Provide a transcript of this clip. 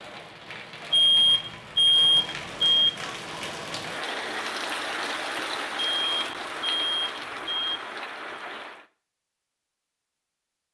(no speech)